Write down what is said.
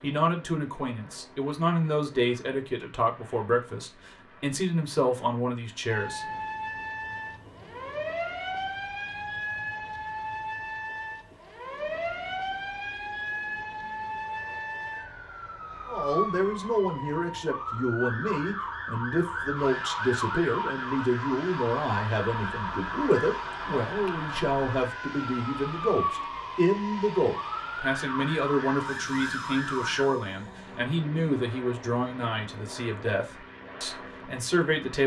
He nodded to an acquaintance. It was not in those days etiquette to talk before breakfast, and seated himself on one of these chairs. Oh, there is no one here except you and me, and if the notes disappear, and neither you nor I have anything to do with it, well, we shall have to believe in the ghost. In the ghost. Passing many other wonderful trees, he came to a shoreland, and he knew that he was drawing nigh to the sea of death, and surveyed the table